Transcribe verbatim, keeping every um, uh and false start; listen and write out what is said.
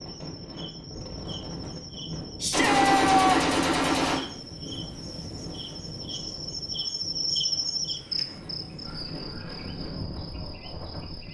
(no speech)